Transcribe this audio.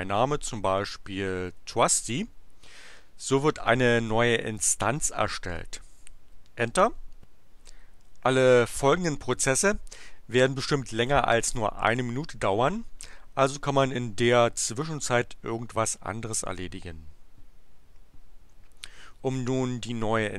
ein Name, zum Beispiel Trusty. So wird eine neue Instanz erstellt. Enter. Alle folgenden Prozesse werden bestimmt länger als nur eine Minute dauern, also kann man in der Zwischenzeit irgendwas anderes erledigen. Um nun die neue